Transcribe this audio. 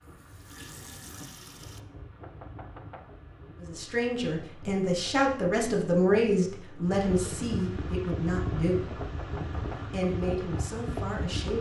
A stranger, and the shout the rest of them raised let him see it would not do, and made him so far ashamed